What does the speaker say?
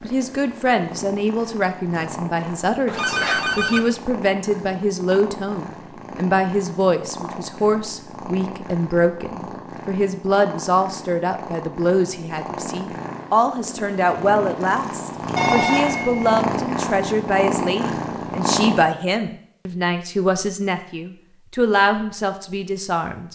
But his good friend was unable to recognize him by his utterance, for he was prevented by his low tone, and by his voice, which was hoarse, weak, and broken, for his blood was all stirred up by the blows he had received. All has turned out well at last, for he is beloved and treasured by his lady, and she by him. The knight, who was his nephew, to allow himself to be disarmed,